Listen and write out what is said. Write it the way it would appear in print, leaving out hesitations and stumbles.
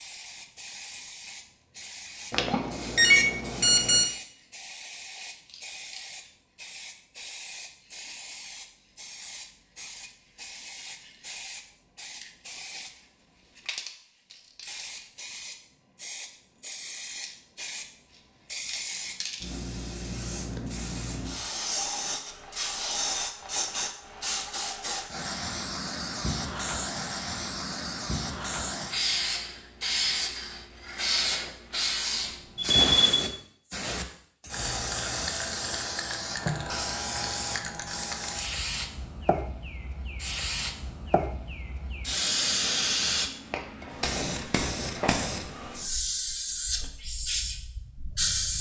(no speech)